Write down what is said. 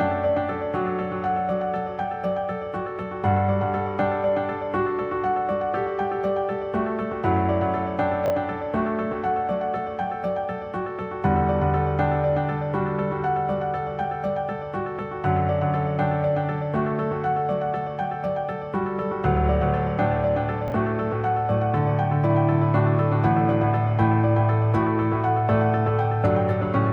(no speech)